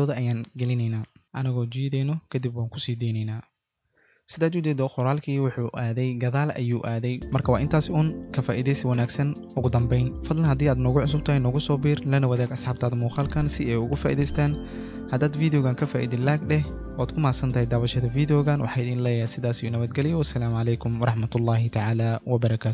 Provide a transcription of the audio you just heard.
ayaan gelinaynaa anagoo jiideyno kadib waan ku sii deynaynaa sidaad u jeedo qoraalkii wuxuu aaday gadaal ayuu aaday marka waa intaas ka faa'iideysi wanaagsan ugu dambeyn fadlan haddii aad noogu cusub tahay noogu soo biir lana wadaag asxaabtaada muuqaalkan si ay ugu faa'iideystaan haddaad videogan ka faa'iidin laag dheh waad ku mahadsan tahay daawashada videogan waxaa idin leeyahay sidaas iyo nabadgelyo wassalaamu calaykum waraxmatullaahi tacaala wabarakaatu